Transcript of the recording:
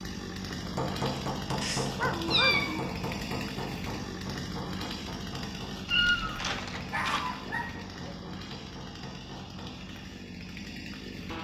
(no speech)